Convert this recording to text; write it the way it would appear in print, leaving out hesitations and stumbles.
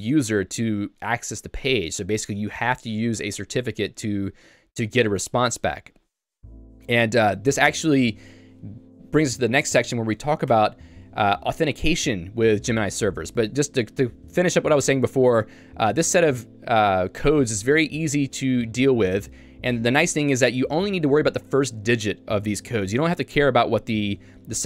user to access the page. So basically you have to use a certificate to get a response back. And this actually brings us to the next section where we talk about authentication with Gemini servers. But just to finish up what I was saying before, this set of codes is very easy to deal with. And the nice thing is that you only need to worry about the first digit of these codes. You don't have to care about what the